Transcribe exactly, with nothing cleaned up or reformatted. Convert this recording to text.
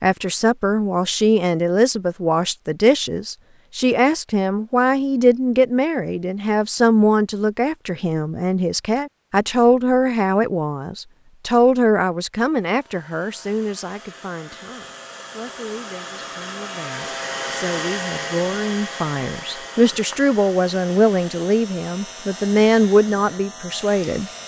After supper, while she and Elizabeth washed the dishes, she asked him why he didn't get married and have someone to look after him and his cat. I told her how it was, told her I was coming after her soon as I could find time. Luckily, there was plenty of that, so we had roaring fires. Mister Struble was unwilling to leave him, but the man would not be persuaded.